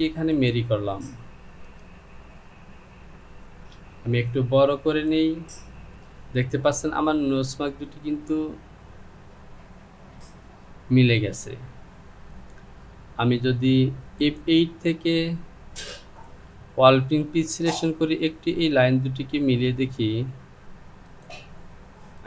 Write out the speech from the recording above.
এখানে মেরি করলাম। আমি একটু বড় করে নেই। দেখতে পাচ্ছেন আমার নোজ মার্ক দুটি কিন্তু মিলে গেছে। আমি যদি F8 থেকে ওয়ালপিন পিচ সিলেকশন করে একটি এই লাইন দুটিকে মিলিয়ে দেখি,